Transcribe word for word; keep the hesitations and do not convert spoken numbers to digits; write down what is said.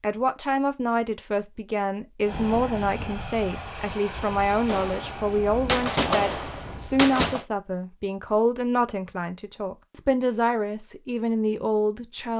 At what time of night it first began is more than I can say, at least from my own knowledge, for we all went to bed soon after supper, being cold and not inclined to talk. It has been desirous, even in the old child